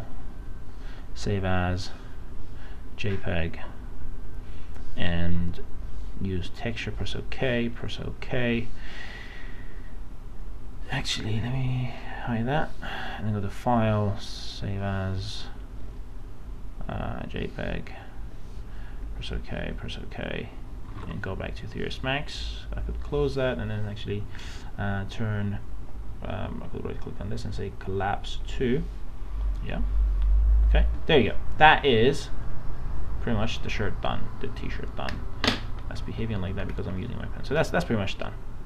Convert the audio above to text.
save as JPEG, and use texture. Press OK, press OK. Actually, let me hide that, and then go to File, save as JPEG. Press OK, press OK, and go back to Theris Max. I could close that, and then actually turn. I could right click on this and say collapse to. Yeah. Okay. There you go. That is pretty much the shirt done. The T-shirt done. That's behaving like that because I'm using my pen. So that's pretty much done.